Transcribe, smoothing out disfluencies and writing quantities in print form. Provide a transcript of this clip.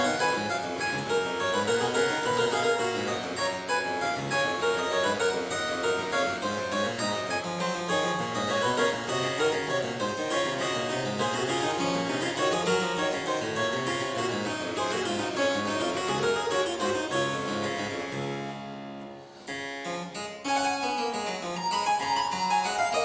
(no speech)